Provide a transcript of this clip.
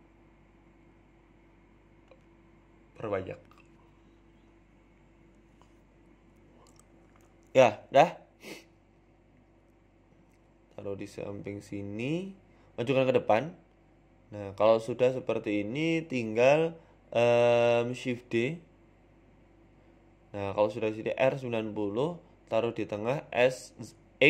Perbanyak. Ya, dah. Taruh di samping sini, majukan ke depan. Nah, kalau sudah seperti ini tinggal Shift D. Nah, kalau sudah di sini R90, taruh di tengah S